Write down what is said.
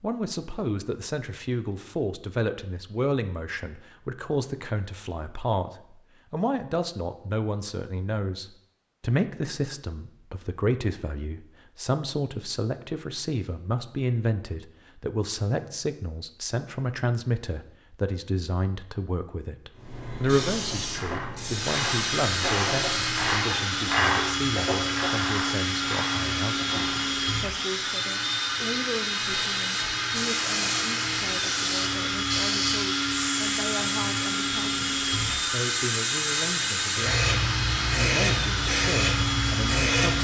One would suppose that the centrifugal force developed in this whirling motion would cause the cone to fly apart, and why it does not, no one certainly knows. To make the system of the greatest value, some sort of selective receiver must be invented that will select signals sent from a transmitter that is designed to work with it. And the reverse is true with one whose lungs are adapted to conditions we find at sea level when he ascends to a higher altitude. Literally speaking, he is on the east side of the water with all his hosts, and they are hard on the cabin. There has been a rearrangement of the atom. The air has been restored, and a new